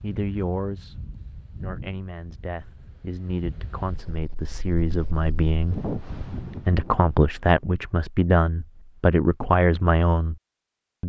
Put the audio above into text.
Neither yours nor any man's death is needed to consummate the series of my being, and accomplish that which must be done, but it requires my own.